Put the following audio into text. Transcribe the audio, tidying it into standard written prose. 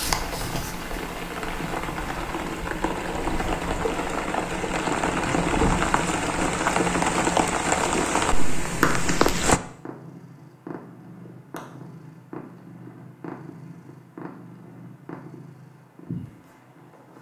(no speech)